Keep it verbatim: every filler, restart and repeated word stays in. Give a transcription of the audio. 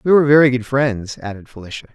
We were very good friends, added Felicia.